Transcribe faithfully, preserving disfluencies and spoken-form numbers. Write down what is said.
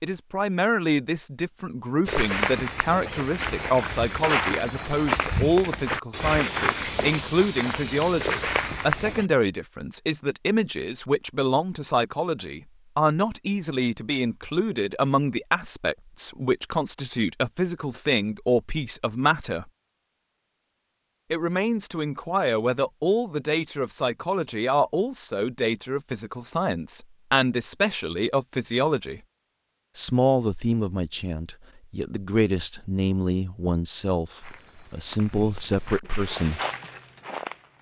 It is primarily this different grouping that is characteristic of psychology as opposed to all the physical sciences, including physiology. A secondary difference is that images which belong to psychology are not easily to be included among the aspects which constitute a physical thing or piece of matter. It remains to inquire whether all the data of psychology are also data of physical science, and especially of physiology. Small the theme of my chant, yet the greatest, namely oneself, a simple, separate person.